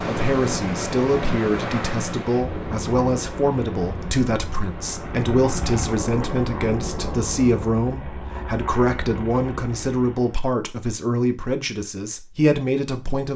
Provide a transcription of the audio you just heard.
of heresy still appeared detestable as well as formidable to that prince, and whilst his resentment against the See of Rome had corrected one considerable part of his early prejudices, he had made it a point of